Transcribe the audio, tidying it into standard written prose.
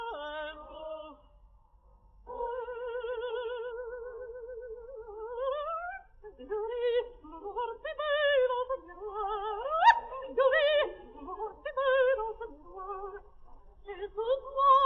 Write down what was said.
(no speech)